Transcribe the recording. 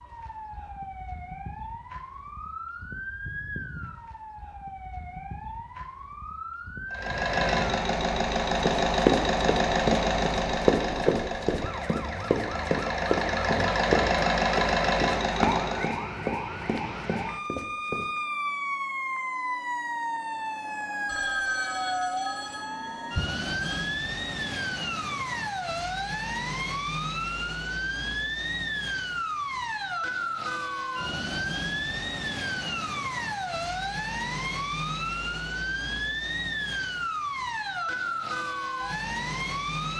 (no speech)